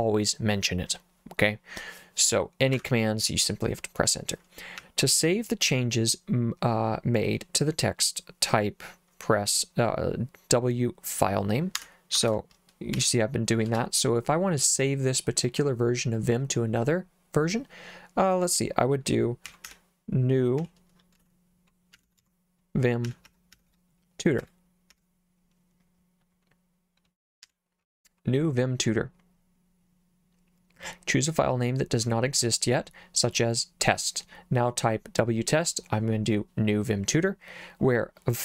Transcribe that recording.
always mention it, okay? So any commands, you simply have to press enter. To save the changes made to the text, press W file name. So you see I've been doing that. So if I want to save this particular version of Vim to another version, let's see, I would do new Vim tutor. New Vim tutor. Choose a file name that does not exist yet, such as test. Now type wtest. I'm going to do new Vim tutor, where